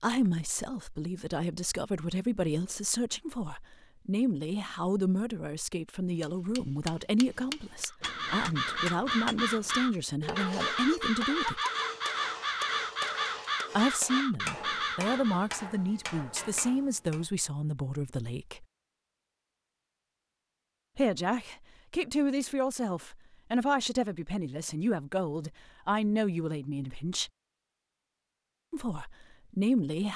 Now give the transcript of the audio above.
I myself believe that I have discovered what everybody else is searching for, namely how the murderer escaped from the Yellow Room without any accomplice, and without Mademoiselle Stangerson having had anything to do with it. I've seen them. They are the marks of the neat boots, the same as those we saw on the border of the lake. Here, Jack, keep 2 of these for yourself, and if I should ever be penniless and you have gold, I know you will aid me in a pinch. Namely,